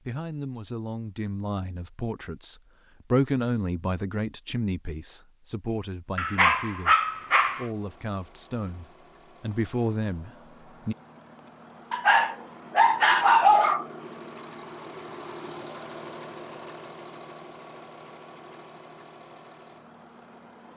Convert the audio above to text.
Behind them was a long dim line of portraits, broken only by the great chimney-piece, supported by human figures, all of carved stone, and before them